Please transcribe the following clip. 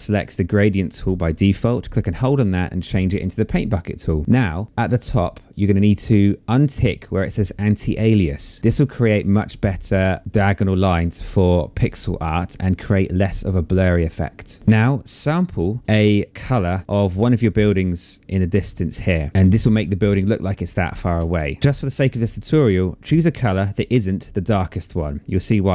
selects the gradient tool by default. Click and hold on that and change it into the paint bucket tool. Now, at the top, you're going to need to untick where it says anti-alias. This will create much better diagonal lines for pixel art and create less of a blurry effect. Now, sample a color of one of your buildings in the distance here, and this will make the building look like it's that far away. Just for the sake of this tutorial, choose a color that isn't the darkest one. You'll see why.